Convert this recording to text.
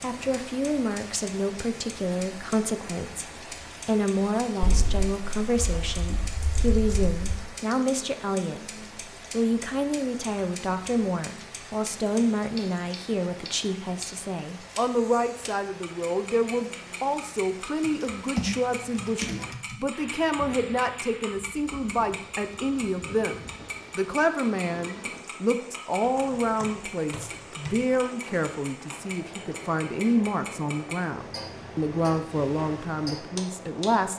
After a few remarks of no particular consequence, and a more or less general conversation, he resumed, "Now, Mr. Elliot, will you kindly retire with Dr. Moore, while Stone, Martin, and I hear what the chief has to say?" On the right side of the road there were also plenty of good shrubs and bushes, but the camel had not taken a single bite at any of them. The clever man looked all around the place very carefully to see if he could find any marks on the ground. For a long time, the police at last